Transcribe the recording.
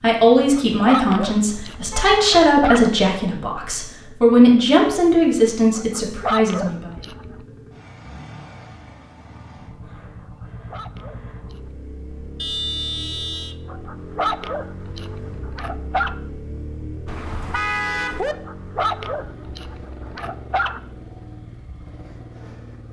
I always keep my conscience as tight shut up as a jack-in-a-box, for when it jumps into existence, it surprises me by it.